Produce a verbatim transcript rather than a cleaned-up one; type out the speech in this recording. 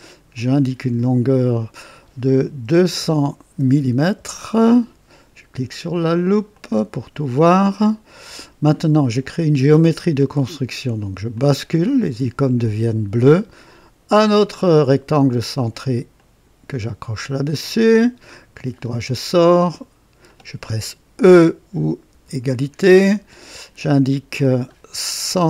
J'indique une longueur de deux cents millimètres. Je clique sur la loupe pour tout voir. Maintenant, je crée une géométrie de construction. Donc, je bascule, les icônes deviennent bleues. Un autre rectangle centré que j'accroche là-dessus. Clic droit, je sors. Je presse E ou égalité. J'indique cent